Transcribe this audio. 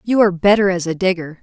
You are better as a digger.